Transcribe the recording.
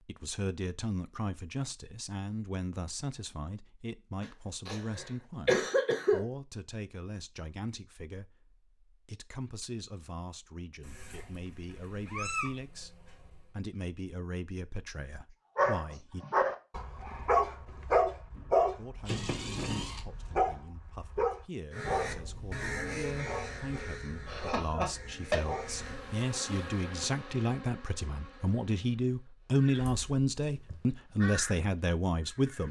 It was her dear tongue that cried for justice, and when thus satisfied, it might possibly rest in quiet. Or, to take a less gigantic figure, it compasses a vast region. It may be Arabia Felix, and it may be Arabia Petrea. Why? He brought home a pot containing Puffball. Here, says Caudle, here, thank heaven, at last she felt. Yes, you'd do exactly like that Prettyman. And what did he do? Only last Wednesday? Unless they had their wives with them.